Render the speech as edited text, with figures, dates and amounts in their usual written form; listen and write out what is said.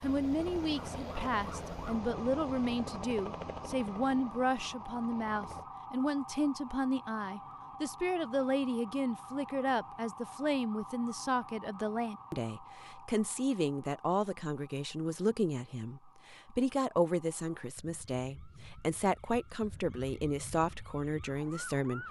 And when many weeks had passed, and but little remained to do, save one brush upon the mouth, and one tint upon the eye, the spirit of the lady again flickered up as the flame within the socket of the lamp. Conceiving that all the congregation was looking at him. But he got over this on Christmas Day, and sat quite comfortably in his soft corner during the sermon,